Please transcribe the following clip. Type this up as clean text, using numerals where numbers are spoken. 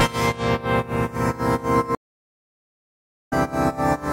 (no speech)